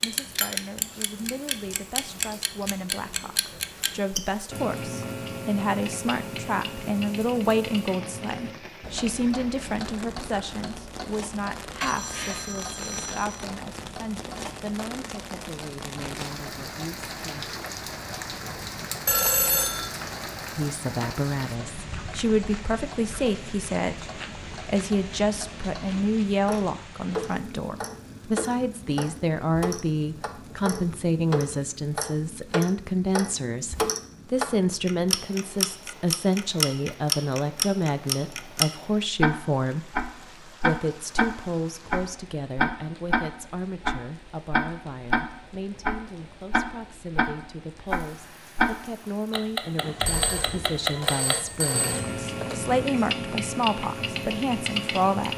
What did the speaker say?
Mrs. Gardner was admittedly the best-dressed woman in Black Hawk, drove the best horse, and had a smart trap and a little white and gold sleigh. She seemed indifferent to her possessions, was not half so solicitous about them as her friends were. The man picked up the lady made out of a piece of apparatus. She would be perfectly safe, he said, as he had just put a new Yale lock on the front door. Besides these, there are the compensating resistances and condensers. This instrument consists essentially of an electromagnet of horseshoe form with its two poles close together and with its armature, a bar of iron, maintained in close proximity to the poles but kept normally in a retracted position by a spring. Slightly marked by smallpox, but handsome for all that.